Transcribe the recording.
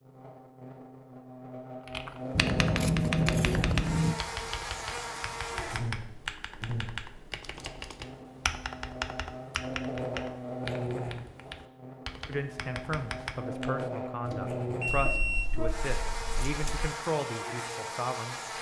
Students can affirm of his personal conduct, trust to assist, and even to control these youthful sovereigns.